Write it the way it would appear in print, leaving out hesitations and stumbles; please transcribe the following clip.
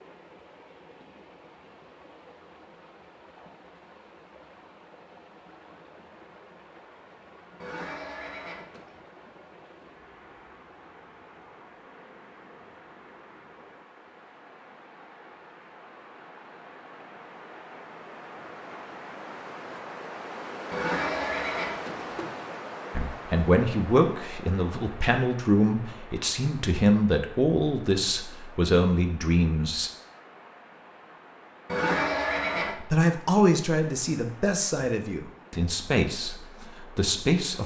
And when he woke in the little panelled room, it seemed to him that all this was only dreams. But I've always tried to see the best side of you. In space, the space of